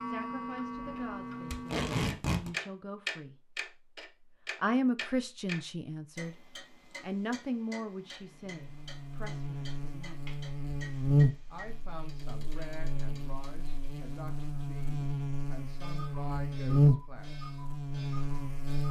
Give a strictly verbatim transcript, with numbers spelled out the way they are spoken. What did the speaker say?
Sacrifice to the gods, they said, and you shall go free. I am a Christian, she answered, and nothing more would she say, pressing me. I found some bread and rice, a duck's cheese, and some dry goat's flesh.